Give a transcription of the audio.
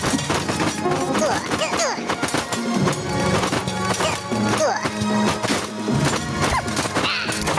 (no speech)